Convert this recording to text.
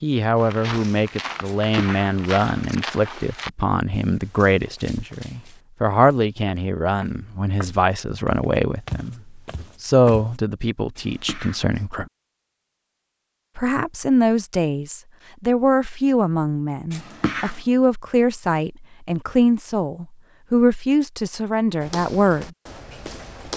He, however, who maketh the lame man run, inflicteth upon him the greatest injury. For hardly can he run, when his vices run away with him. So did the people teach concerning Christ. Perhaps in those days there were a few among men, a few of clear sight and clean soul, who refused to surrender that word.